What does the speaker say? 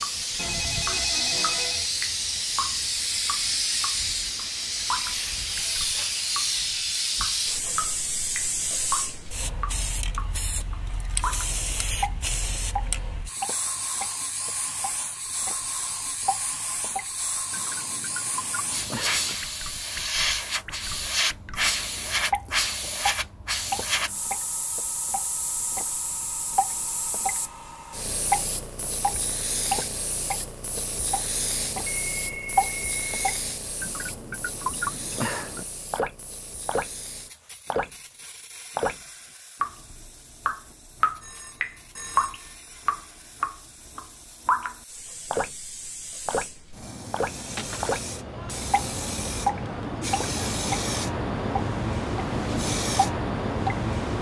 (no speech)